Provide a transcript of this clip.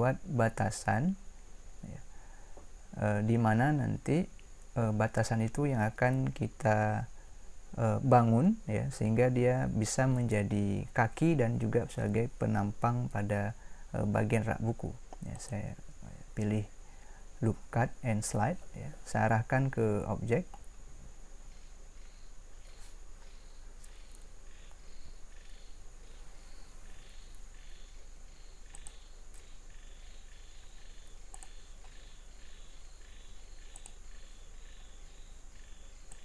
buat batasan ya, di mana nanti batasan itu yang akan kita bangun ya, sehingga dia bisa menjadi kaki dan juga sebagai penampang pada bagian rak buku ya. Saya pilih loop cut and slide ya, saya arahkan ke objek.